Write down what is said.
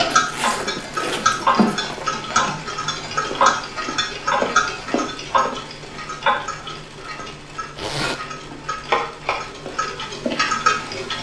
(no speech)